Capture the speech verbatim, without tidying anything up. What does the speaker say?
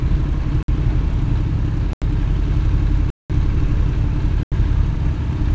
(no speech)